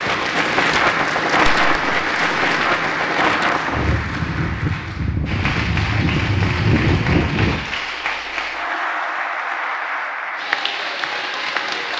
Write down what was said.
(no speech)